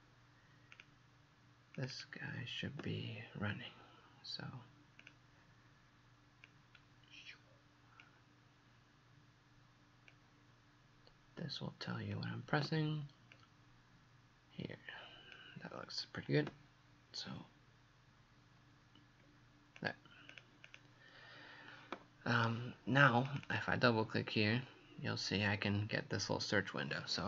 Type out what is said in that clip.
this guy should be running. So this will tell you what I'm pressing here. That looks pretty good. So there. Now if I double click here, you'll see I can get this little search window. So